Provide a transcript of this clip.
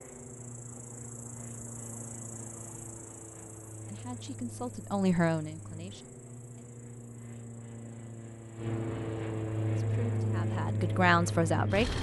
And had she consulted only her own inclination, was proved to have had good grounds for his outbreak.